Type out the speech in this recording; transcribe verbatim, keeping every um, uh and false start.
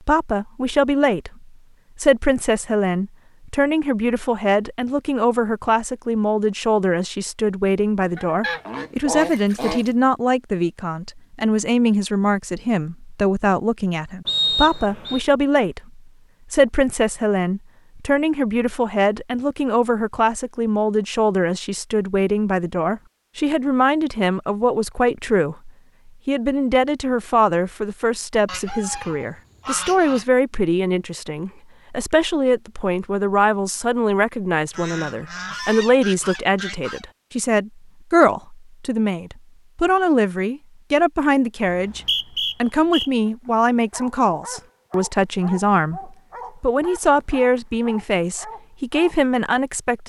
"Papa, we shall be late," said Princess Helene, turning her beautiful head and looking over her classically molded shoulder as she stood waiting by the door. It was evident that he did not like the Vicomte, and was aiming his remarks at him, though without looking at him. "Papa, we shall be late," said Princess Helene, turning her beautiful head and looking over her classically molded shoulder as she stood waiting by the door. She had reminded him of what was quite true. He had been indebted to her father for the first steps of his career. The story was very pretty and interesting, especially at the point where the rivals suddenly recognized one another, and the ladies looked agitated. She said, "Girl," to the maid, "put on a livery, get up behind the carriage, and come with me while I make some calls." Was touching his arm. But when he saw Pierre's beaming face, he gave him an unexpected